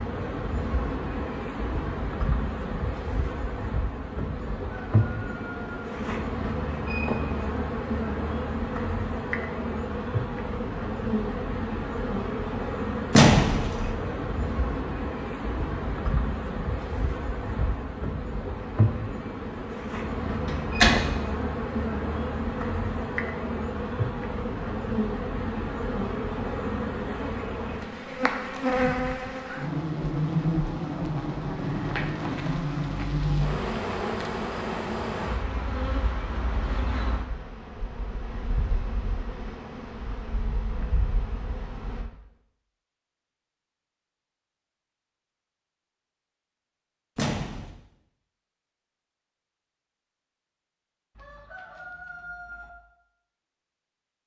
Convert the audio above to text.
(no speech)